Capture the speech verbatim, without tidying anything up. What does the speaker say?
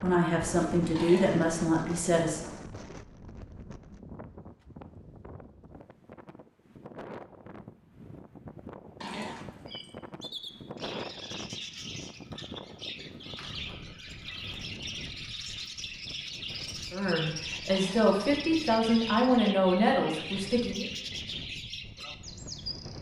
when I have something to do that must not be set aside. As though fifty thousand I want to know nettles were sticking.